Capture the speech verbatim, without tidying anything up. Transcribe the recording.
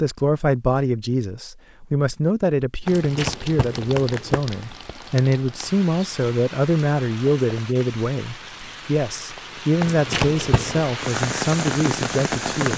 this glorified body of Jesus, we must note that it appeared and disappeared at the will of its owner, and it would seem also that other matter yielded and gave it way. Yes, even that space itself was in some degree subjected to it.